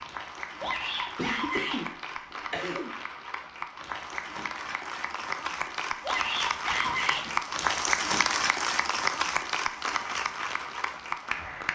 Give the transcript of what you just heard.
(no speech)